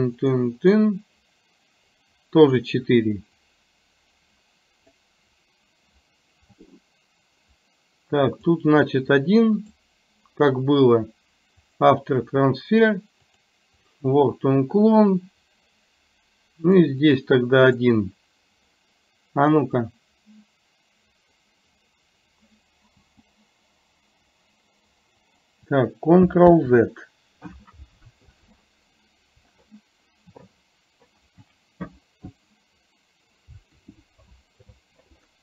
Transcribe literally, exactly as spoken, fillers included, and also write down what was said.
Тын-тын. Тоже четыре. Так, тут значит один, как было. After transfer. Вот он клон. Ну и здесь тогда один. А ну-ка. Так, контрол зет.